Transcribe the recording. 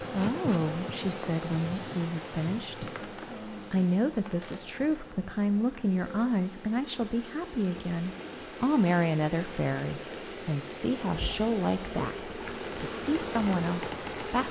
"Oh," she said when he had finished, "I know that this is true from the kind look in your eyes, and I shall be happy again. I'll marry another fairy, and see how she'll like that, to see someone else